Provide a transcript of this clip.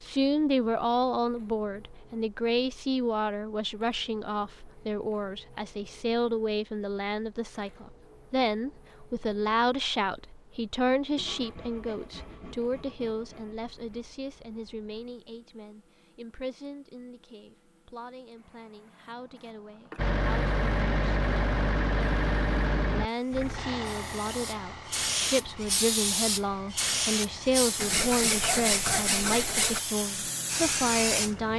Soon they were all on board, and the grey sea water was rushing off their oars as they sailed away from the land of the Cyclops. Then, with a loud shout, he turned his sheep and goats toward the hills and left Odysseus and his remaining 8 men imprisoned in the cave, plotting and planning how to get away. Land and sea were blotted out, ships were driven headlong, and their sails were torn to shreds by the might of the storm. The fire and